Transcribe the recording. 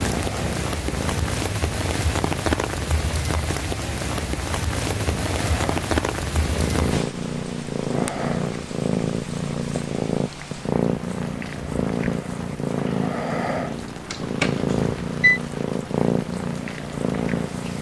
(no speech)